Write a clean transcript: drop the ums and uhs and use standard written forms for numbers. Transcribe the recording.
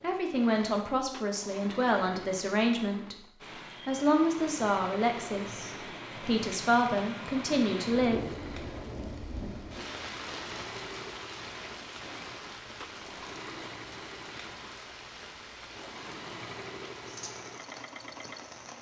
Everything went on prosperously and well under this arrangement, as long as the Tsar Alexis, Peter's father, continued to live.